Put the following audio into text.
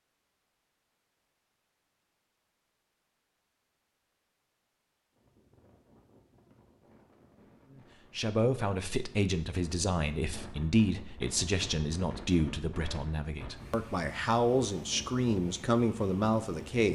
Chabot found a fit agent of his design if, indeed, its suggestion is not due to the Breton navigator. By howls and screams coming from the mouth of the cave.